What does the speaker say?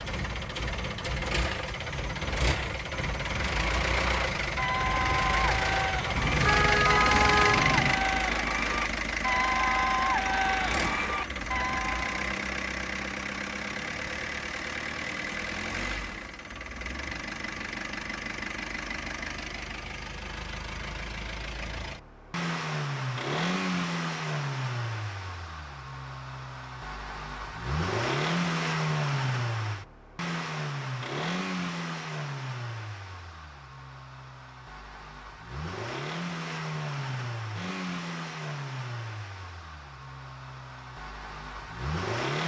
(no speech)